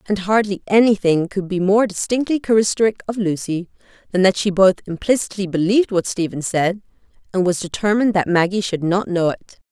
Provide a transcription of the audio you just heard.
and hardly anything could be more distinctly characteristic of Lucy than that she both implicitly believed what Stephen said and was determined that Maggie should not know it.